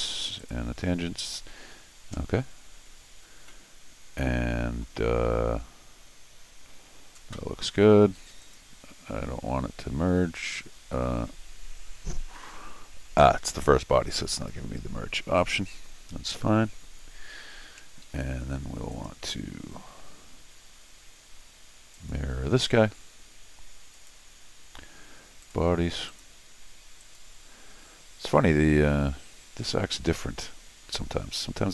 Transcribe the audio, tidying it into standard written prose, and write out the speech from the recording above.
and the tangents. Okay. And that looks good. I don't want it to merge. It's the first body, so it's not giving me the merge option. That's fine. And then we'll want to mirror this guy. Bodies. It's funny, this acts different sometimes. Sometimes